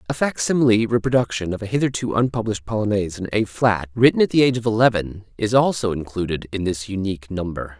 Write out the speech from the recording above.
A facsimile reproduction of a hitherto unpublished Polonaise in A-flat, written at the age of 11, is also included in this unique number.